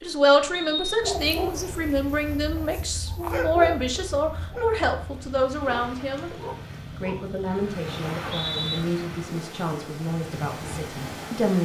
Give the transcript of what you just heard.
It is well to remember such things if remembering them makes one more ambitious or more helpful to those around him. Great were the lamentation and the crying, and the news of this mischance was noised about the city.